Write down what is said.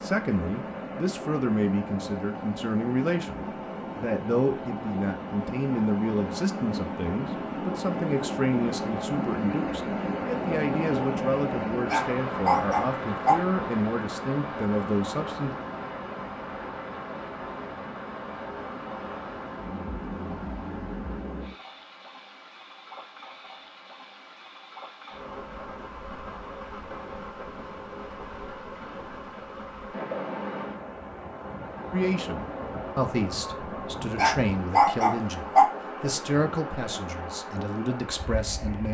Secondly, this further may be considered concerning relation, that though it be not contained in the real existence of things, but something extraneous and superinduced, yet the ideas which relative words stand for are often clearer and more distinct than of those substantive. Creation. Southeast stood a train with a killed engine, hysterical passengers, and eluded express and mail.